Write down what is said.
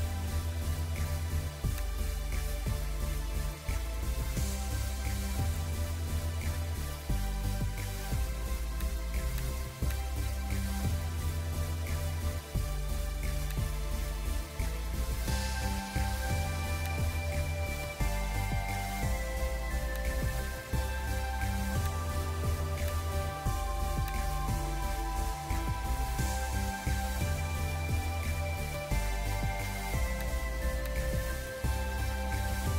(no speech)